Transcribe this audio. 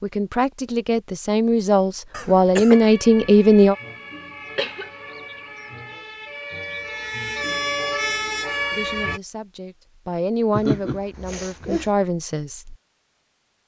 We can practically get the same results while eliminating even the vision of the subject by any one of a great number of contrivances.